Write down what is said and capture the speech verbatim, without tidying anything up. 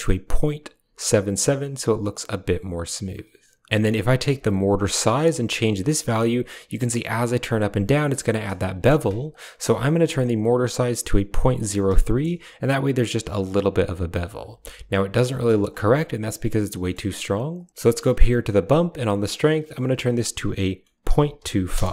to a zero point seven seven so it looks a bit more smooth. And then if I take the mortar size and change this value, you can see as I turn up and down, it's going to add that bevel. So I'm going to turn the mortar size to a zero point zero three, and that way there's just a little bit of a bevel. Now it doesn't really look correct, and that's because it's way too strong. So let's go up here to the bump, and on the strength, I'm going to turn this to a zero point two five.